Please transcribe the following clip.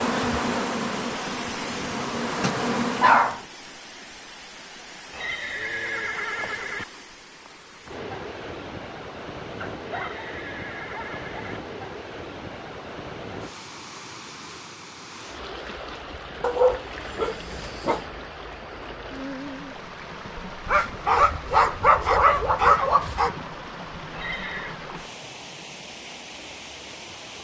(no speech)